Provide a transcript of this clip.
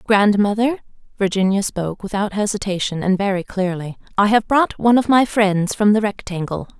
"Grandmother," Virginia spoke without hesitation and very clearly, "I have brought one of my friends from the rectangle,